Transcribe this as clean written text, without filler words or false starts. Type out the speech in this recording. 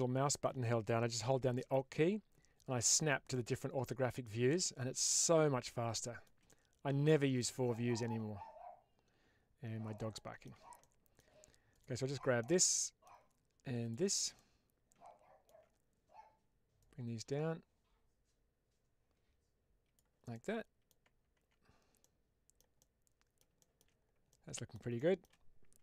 mouse button held down, I just hold down the Alt key and I snap to the different orthographic views, and it's so much faster. I never use 4 views anymore. And my dog's barking. Okay, so I'll just grab this and this. Bring these down. Like that. That's looking pretty good.